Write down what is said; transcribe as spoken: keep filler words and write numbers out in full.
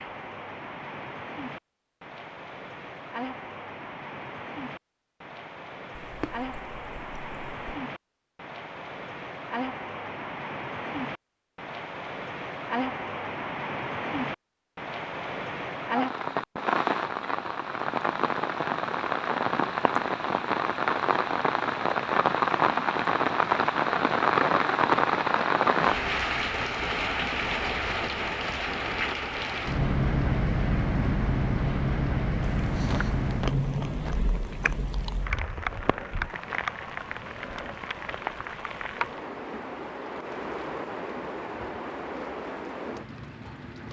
Alham alham alham alham alham